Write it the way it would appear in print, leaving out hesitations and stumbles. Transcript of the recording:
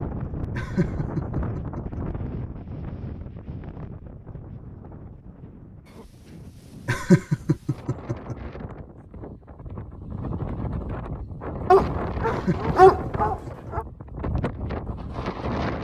(no speech)